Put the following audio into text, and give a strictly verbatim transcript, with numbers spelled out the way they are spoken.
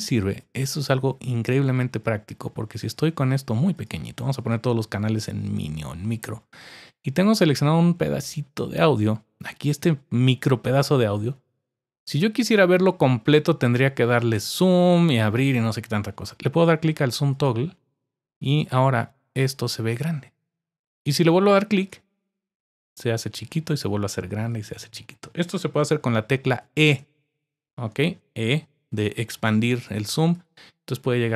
sirve. Eso es algo increíblemente práctico, porque si estoy con esto muy pequeñito, vamos a poner todos los canales en mini o en micro, y tengo seleccionado un pedacito de audio, aquí este micro pedazo de audio, si yo quisiera verlo completo tendría que darle zoom y abrir y no sé qué tanta cosa. Le puedo dar clic al zoom toggle y ahora esto se ve grande. Y si le vuelvo a dar clic, se hace chiquito y se vuelve a hacer grande y se hace chiquito. Esto se puede hacer con la tecla E. ¿Ok? E de expandir el zoom. Entonces puede llegar